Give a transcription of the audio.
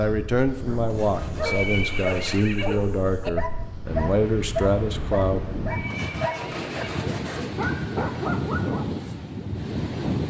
I returned from my walk. The southern sky seemed to grow darker, and lighter stratus cloud